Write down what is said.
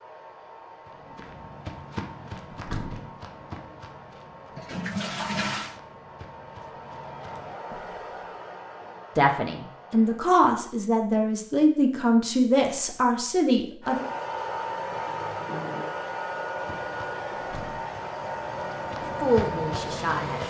Deafening. And the cause is that there is lately come to this, our city, a fool me, Shishai.